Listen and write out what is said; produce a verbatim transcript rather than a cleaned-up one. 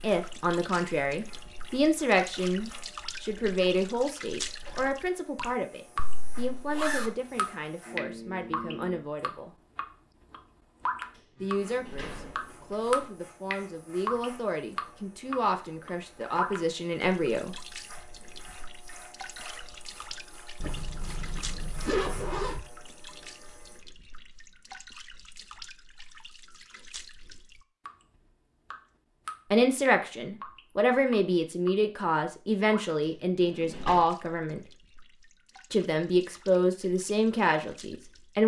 If, on the contrary, the insurrection should pervade a whole state, or a principal part of it, the employment of a different kind of force might become unavoidable. The usurpers, clothed with the forms of legal authority, can too often crush the opposition in embryo. An insurrection, whatever may be its immediate cause, eventually endangers all government. Each of them be exposed to the same casualties, and